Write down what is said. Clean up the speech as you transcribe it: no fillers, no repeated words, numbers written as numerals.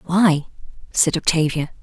"Why?" said Octavia.